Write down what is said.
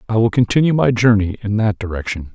I will continue my journey in that direction.